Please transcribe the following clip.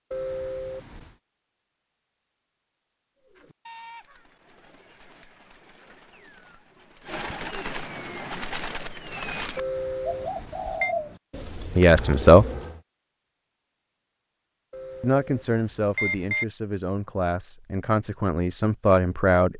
He asked himself. He did not concern himself with the interests of his own class, and consequently some thought him proud